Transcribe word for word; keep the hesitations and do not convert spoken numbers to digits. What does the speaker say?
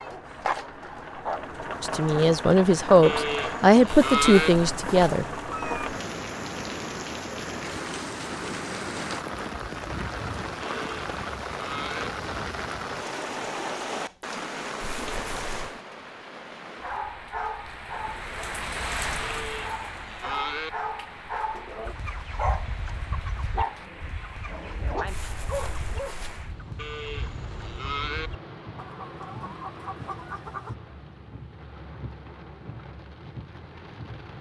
To me as one of his hopes, I had put the two things together.